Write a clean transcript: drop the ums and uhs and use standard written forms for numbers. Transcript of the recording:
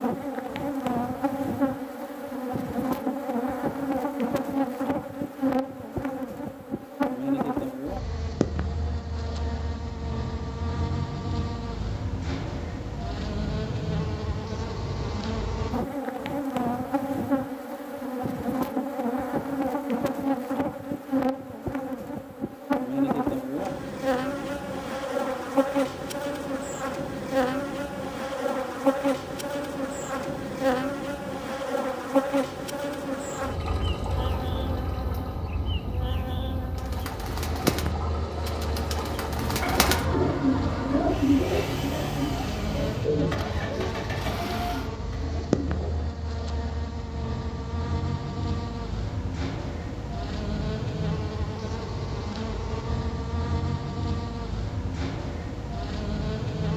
(no speech)